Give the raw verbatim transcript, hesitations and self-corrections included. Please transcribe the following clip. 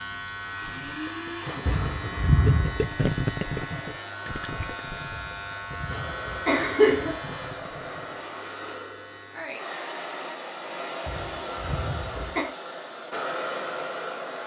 (no speech)